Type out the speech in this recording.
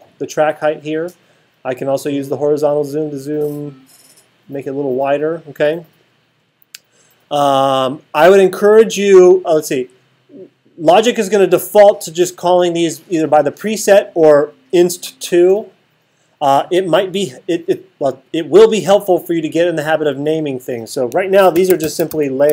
the track height here. I can also use the horizontal zoom to make it a little wider. Okay. I would encourage you. Let's see. Logic is going to default to just calling these either by the preset or inst2. It might be it will be helpful for you to get in the habit of naming things. So right now these are just simply layers.